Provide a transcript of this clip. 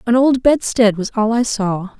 An old bedstead was all I saw.